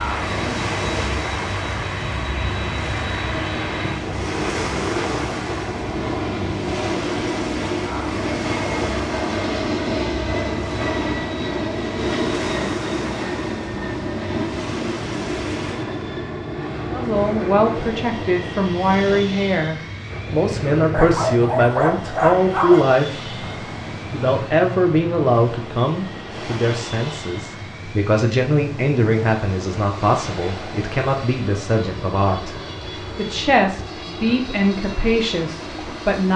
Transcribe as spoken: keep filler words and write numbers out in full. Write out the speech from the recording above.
Well protected from wiry hair. Most men are pursued by one all through life without ever being allowed to come to their senses. Because a genuine enduring happiness is not possible, it cannot be the subject of art. The chest, deep and capacious, but not